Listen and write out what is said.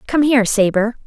Come here, Saber.